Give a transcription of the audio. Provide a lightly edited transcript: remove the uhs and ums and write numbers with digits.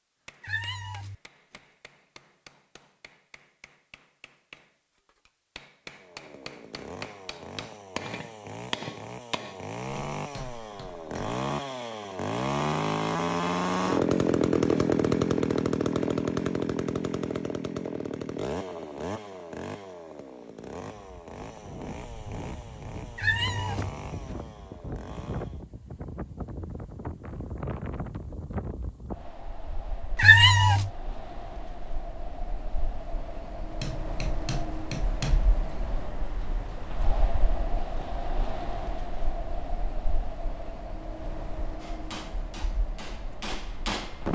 (no speech)